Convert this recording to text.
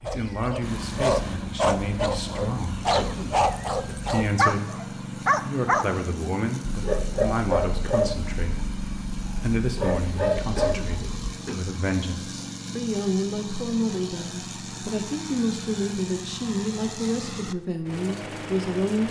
He's enlarging his face, she may be strong. He answered, "You are clever, little woman, but my motto is concentrate." And this morning he concentrated with a vengeance. You're young and my poor mother died, but I think you must remember that she, like the rest of her family, was alone